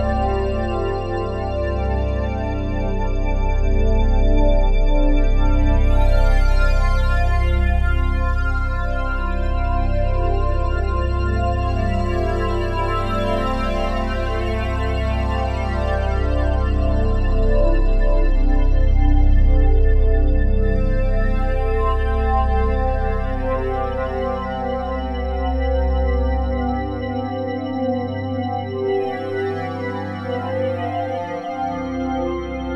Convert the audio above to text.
(no speech)